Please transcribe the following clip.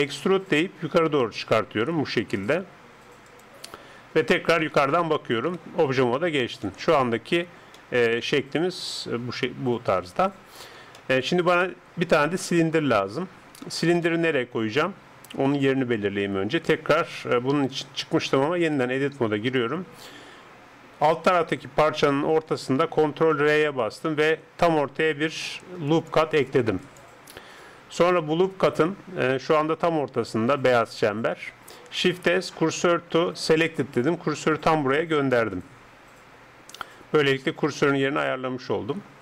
Extrude deyip yukarı doğru çıkartıyorum bu şekilde. Ve tekrar yukarıdan bakıyorum. Obje moda geçtim. Şu andaki şeklimiz bu tarzda. Şimdi bana bir tane de silindir lazım. Silindiri nereye koyacağım? Onun yerini belirleyeyim önce. Tekrar bunun için çıkmıştım ama yeniden edit moda giriyorum. Alt taraftaki parçanın ortasında Ctrl R'ye bastım ve tam ortaya bir loop cut ekledim. Sonra bu loop cut'ın şu anda tam ortasında beyaz çember. Shift S, Cursor to Selected dedim. Kursörü tam buraya gönderdim. Böylelikle kursörün yerini ayarlamış oldum.